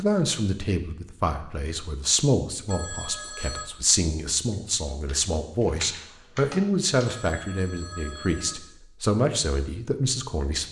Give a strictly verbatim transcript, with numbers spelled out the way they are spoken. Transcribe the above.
Glance from the table to the fireplace, where the smallest of all possible kettles was singing a small song in a small voice. Her inward satisfaction evidently increased, so much so indeed that Missus Corley